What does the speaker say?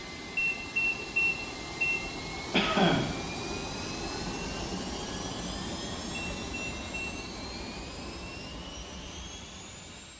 (no speech)